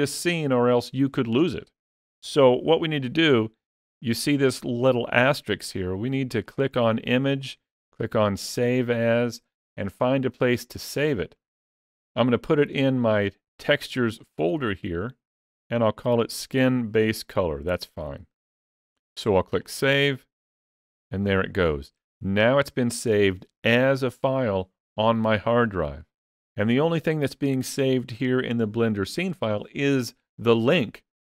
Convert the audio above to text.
this scene or else you could lose it. So what we need to do, you see this little asterisk here. We need to click on Image, click on Save As, and find a place to save it. I'm going to put it in my Textures folder here, and I'll call it Skin Base Color. That's fine. So I'll click Save, and there it goes. Now it's been saved as a file on my hard drive. And the only thing that's being saved here in the Blender scene file is the link